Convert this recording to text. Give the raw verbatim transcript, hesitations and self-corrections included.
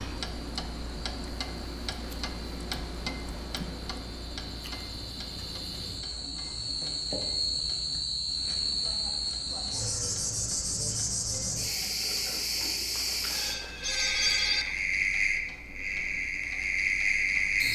(no speech)